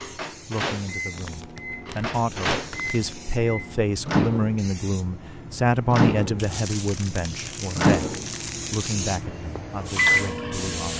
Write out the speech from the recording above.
looking into the room. And Otto, his pale face glimmering in the gloom, sat upon the edge of the heavy wooden bench, or bed, looking back at him out of his great blue eyes.